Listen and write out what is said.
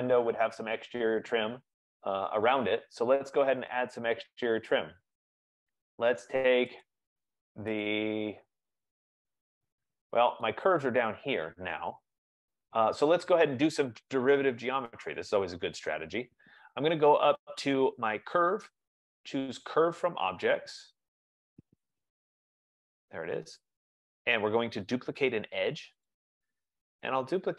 window would have some exterior trim around it. So let's go ahead and add some exterior trim. Let's take the, well, my curves are down here now. So let's go ahead and do some derivative geometry. This is always a good strategy. I'm going to go up to my curve, choose curve from objects. There it is. And we're going to duplicate an edge. And I'll duplicate